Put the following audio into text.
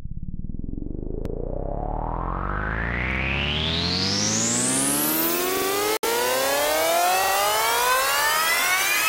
(no speech)